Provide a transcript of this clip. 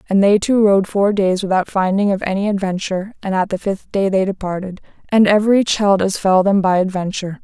And they two rode 4 days without finding of any adventure, and at the 5th day they departed. And every each held as fell them by adventure.